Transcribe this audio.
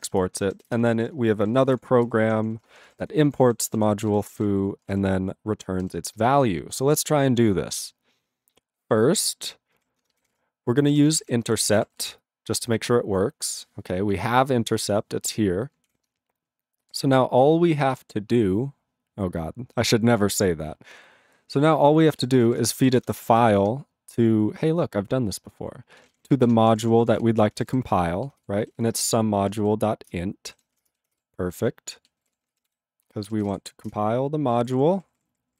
exports it, and then we have another program that imports the module foo and then returns its value. So let's try and do this. First, we're going to use intercept just to make sure it works. Okay, we have intercept, it's here. So now all we have to do, oh god, I should never say that. So now all we have to do is feed it the file to, hey look, I've done this before, to the module that we'd like to compile, right? And it's summodule.int. Perfect. Because we want to compile the module.